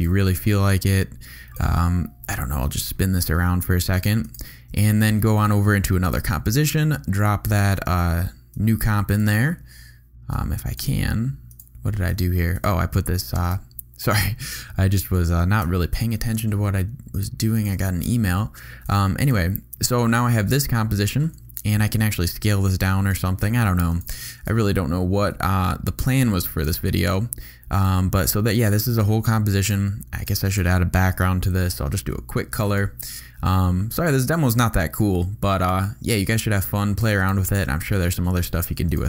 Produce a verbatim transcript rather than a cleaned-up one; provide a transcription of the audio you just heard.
you really feel like it, um, I don't know, I'll just spin this around for a second and then go on over into another composition, drop that uh, new comp in there. Um, if I can, what did I do here? Oh, I put this, uh, sorry, I just was uh, not really paying attention to what I was doing. I got an email. Um, anyway, so now I have this composition and I can actually scale this down or something. I don't know. I really don't know what uh, the plan was for this video. Um, but so that, yeah, this is a whole composition. I guess I should add a background to this. So I'll just do a quick color. Um, sorry, this demo is not that cool, but uh, yeah, you guys should have fun, play around with it. I'm sure there's some other stuff you can do with